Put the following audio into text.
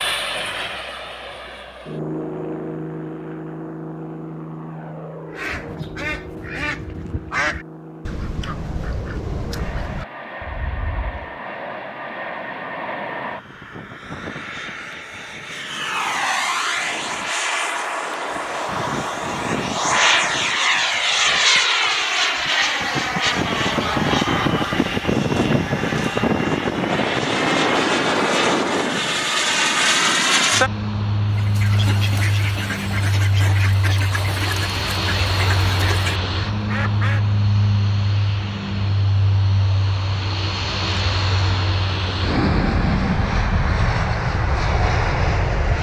(no speech)